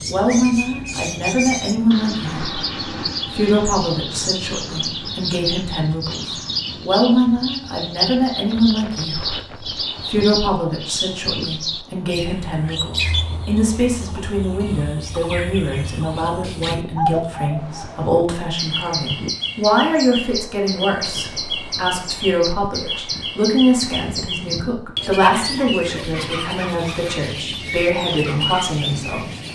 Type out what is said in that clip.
Well, Mama, I've never met anyone like him, Fyodor Pavlovich said shortly, and gave him 10 rubles. Well, Mama, I've never met anyone like you, Fyodor Pavlovich said shortly, and gave him 10 rubles. In the spaces between the windows, there were mirrors in elaborate white and gilt frames of old-fashioned carving. Why are your fits getting worse? Asked Fyodor Pavlovich, looking askance at his new cook. The last of the worshippers were coming out of the church, bareheaded and crossing themselves.